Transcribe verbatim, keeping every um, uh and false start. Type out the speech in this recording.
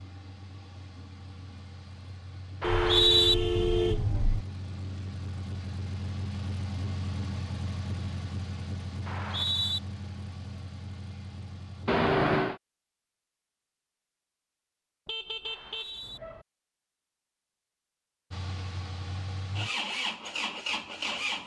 (no speech)